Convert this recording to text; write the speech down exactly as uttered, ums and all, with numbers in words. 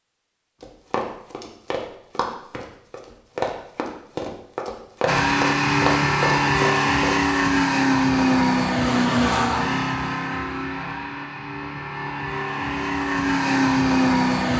(no speech)